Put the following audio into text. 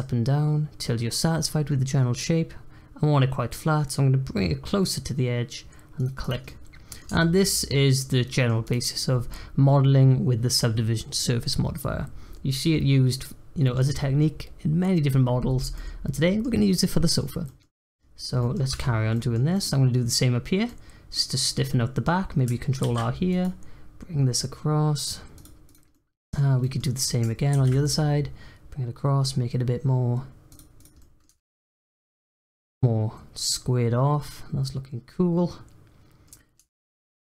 up and down till you're satisfied with the general shape. I want it quite flat, so I'm going to bring it closer to the edge and click. And this is the general basis of modeling with the subdivision surface modifier. You see it used, as a technique in many different models, and today we're going to use it for the sofa. So let's carry on doing this. I'm going to do the same up here, just to stiffen out the back. Maybe Control R here, bring this across. We could do the same again on the other side, bring it across, make it a bit more squared off. That's looking cool.